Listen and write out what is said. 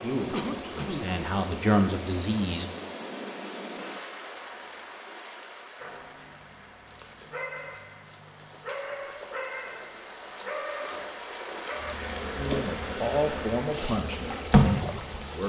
understand how the germs of disease all formal punishment.